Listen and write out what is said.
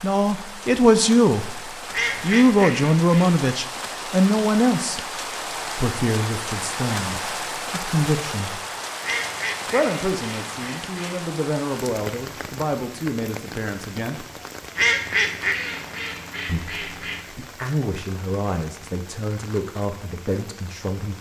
No, it was you. You wrote John Romanovich, and no one else. Porfiry lifted stone with conviction. While in prison, it seems, he remembered the venerable elder. The Bible, too, made its appearance again. The anguish in her eyes as they turned to look after the bent and shrunken